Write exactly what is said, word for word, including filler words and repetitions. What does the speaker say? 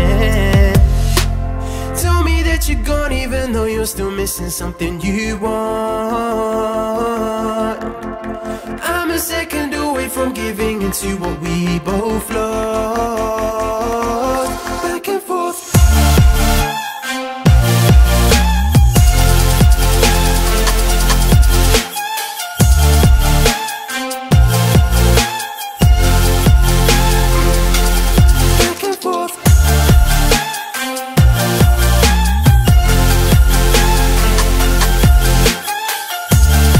Tell me that you're gone even though you're still missing something you want. I'm a second away from giving into what we both lost. Back and forth.